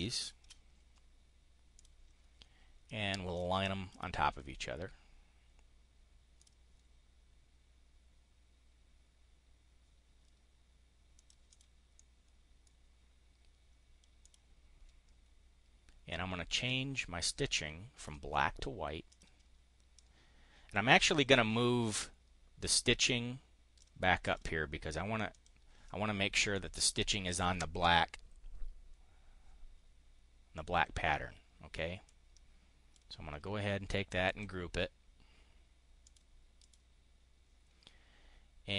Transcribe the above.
these, and we'll align them on top of each other. And I'm going to change my stitching from black to white. And I'm actually going to move the stitching back up here because I want to make sure that the stitching is on the black pattern. Okay? So I'm going to go ahead and take that and group it.